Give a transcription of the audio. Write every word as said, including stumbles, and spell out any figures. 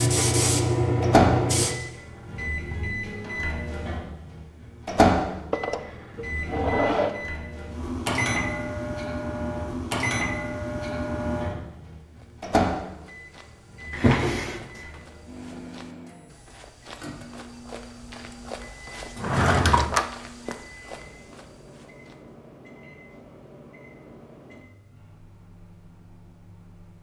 (no speech)